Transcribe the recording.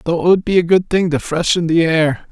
Thought it would be a good thing to freshen the air.